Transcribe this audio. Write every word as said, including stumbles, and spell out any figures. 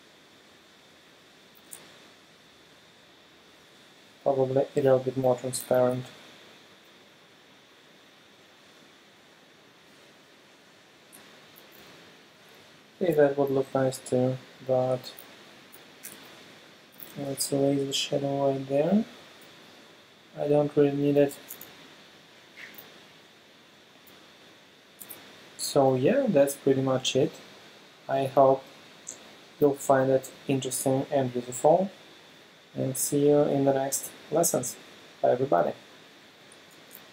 Probably a little bit more transparent. Okay, that would look nice too, but let's erase the shadow right there. I don't really need it. So yeah, that's pretty much it. I hope you'll find it interesting and useful. And see you in the next lessons. Bye everybody.